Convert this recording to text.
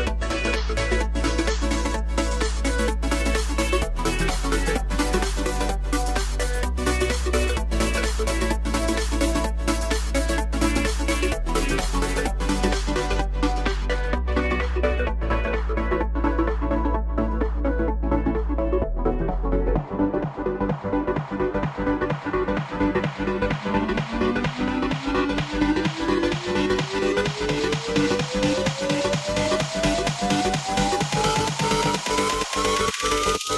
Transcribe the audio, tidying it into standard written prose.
(no speech)